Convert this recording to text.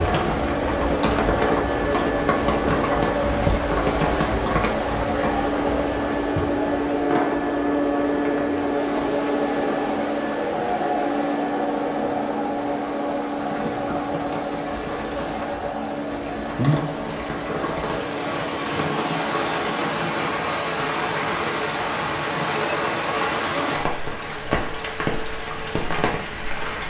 (no speech)